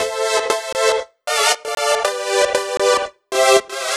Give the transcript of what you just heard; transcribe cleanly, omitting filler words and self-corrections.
(no speech)